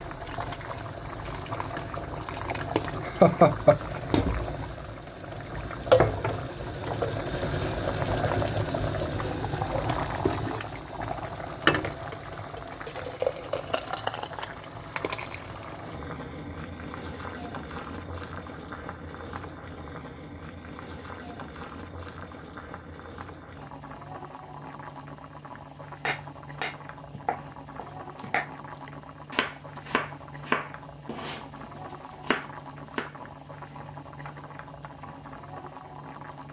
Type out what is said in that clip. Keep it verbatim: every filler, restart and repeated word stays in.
(no speech)